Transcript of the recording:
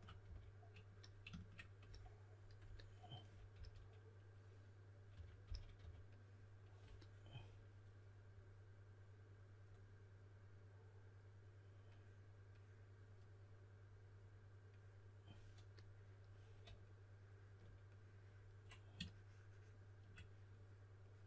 (no speech)